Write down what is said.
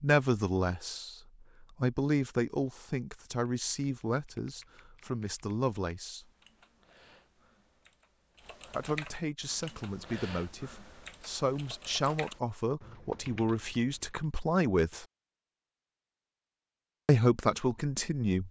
Nevertheless, I believe they all think that I receive letters from Mr. Lovelace. Advantageous settlement be the motive, Solmes shall not offer what he will refuse to comply with. I hope that will continue.